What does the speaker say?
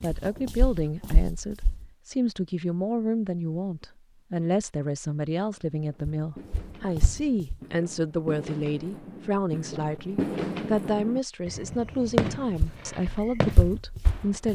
"That ugly building," I answered, "seems to give you more room than you want, unless there is somebody else living at the mill." "I see," answered the worthy lady, frowning slightly, "that thy mistress is not losing time." I followed the boat, instead